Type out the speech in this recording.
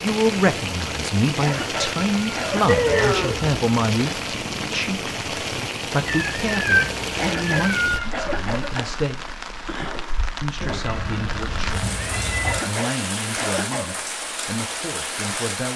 You will recognize me by the tiny fly I shall have on my left cheek. But be careful, or you might make a mistake. Plunge yourself into a trap, a lion into a mouth, and the fourth into a bell.